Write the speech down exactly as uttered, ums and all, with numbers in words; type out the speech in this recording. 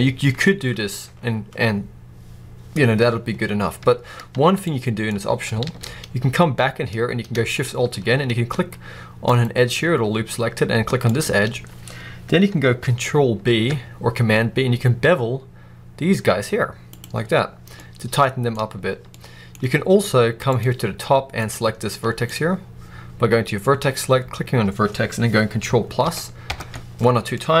You, you could do this and, and you know, that'll be good enough. But one thing you can do, and it's optional, you can come back in here and you can go Shift Alt again, and you can click on an edge here, it'll loop select it, and click on this edge. Then you can go Control B or Command B, and you can bevel these guys here, like that, to tighten them up a bit. You can also come here to the top and select this vertex here by going to your vertex select, clicking on the vertex, and then going Control plus one or two times.